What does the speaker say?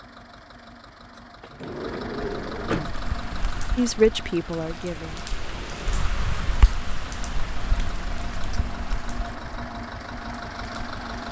These rich people are giving.